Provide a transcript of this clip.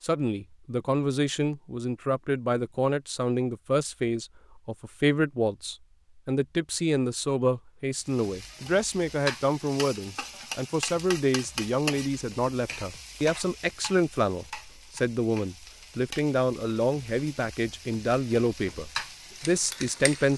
Suddenly, the conversation was interrupted by the cornet sounding the first phase of a favorite waltz, and the tipsy and the sober hastened away. The dressmaker had come from Worthing, and for several days the young ladies had not left her. "We have some excellent flannel," said the woman, lifting down a long heavy package in dull yellow paper. "This is 10 pence